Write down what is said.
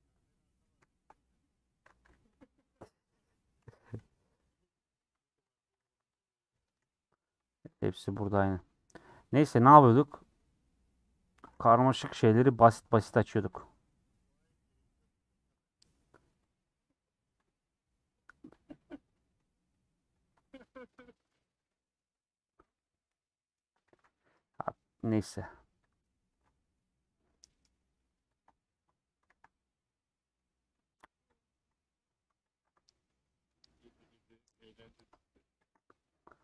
Hepsi burada aynı. Neyse, ne yapıyorduk? Karmaşık şeyleri basit basit açıyorduk. Neyse.